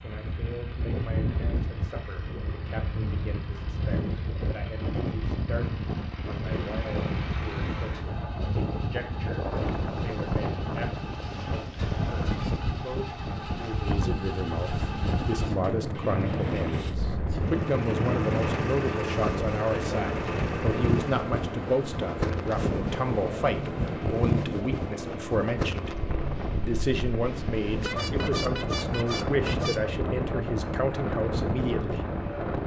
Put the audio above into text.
When I failed to make my appearance at supper, the captain began to suspect that I had introduced Darby among my wild tour at Portsmouth. He conjectured that the sailor man's absence out to the terms closed Monsieur's visit Rivermouth his modest chronic companions. Whitcomb was one of the most notable shots on our side, though he was not much to boast of in a rough-and-tumble fight, owing to the weakness before mentioned. The decision once made, it was Uncle Snow's wish that I should enter his counting-house immediately.